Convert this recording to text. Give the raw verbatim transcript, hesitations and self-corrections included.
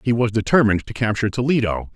he was determined to capture Toledo,